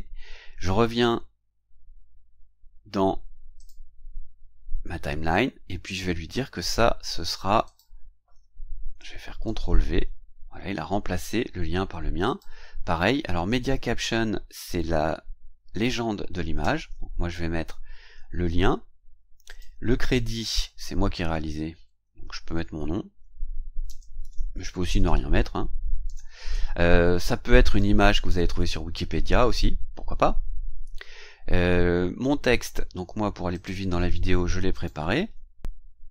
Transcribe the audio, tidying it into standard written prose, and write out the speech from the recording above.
Je reviens dans ma timeline et puis je vais lui dire que ça, ce sera, je vais faire CTRL-V, voilà, il a remplacé le lien par le mien. Pareil, alors Media Caption, c'est la légende de l'image. Moi je vais mettre le lien. Le crédit, c'est moi qui ai réalisé, donc je peux mettre mon nom, mais je peux aussi ne rien mettre, hein. Ça peut être une image que vous avez trouvée sur Wikipédia aussi, pourquoi pas. Mon texte, donc moi pour aller plus vite dans la vidéo, je l'ai préparé.